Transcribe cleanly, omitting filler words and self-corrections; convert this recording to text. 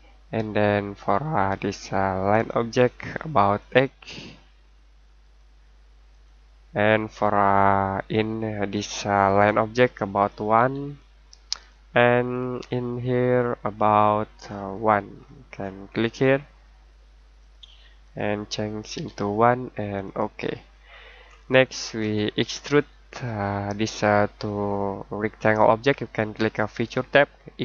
And then for this line object about egg, and for in this line object about 1, and in here about 1. Can click here and change into 1 and OK. Next we extrude this to rectangle object. You can click a feature tab,